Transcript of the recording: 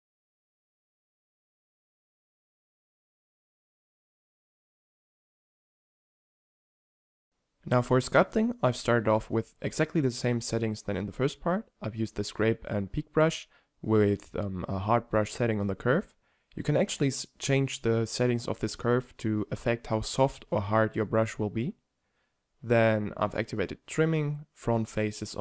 Now for sculpting, I've started off with exactly the same settings than in the first part. I've used the scrape and peak brush with a hard brush setting on the curve. You can actually change the settings of this curve to affect how soft or hard your brush will be. Then I've activated trimming, front faces